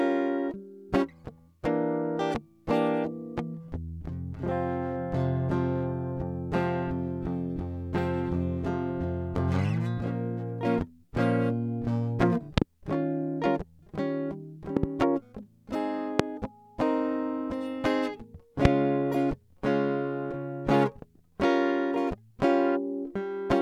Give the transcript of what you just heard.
(no speech)